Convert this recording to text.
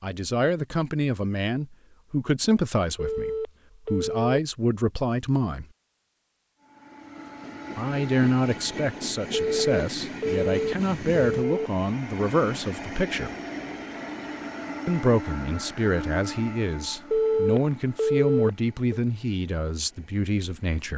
I desire the company of a man who could sympathize with me, whose eyes would reply to mine. I dare not expect such success, yet I cannot bear to look on the reverse of the picture. And broken in spirit as he is, no one can feel more deeply than he does the beauties of nature.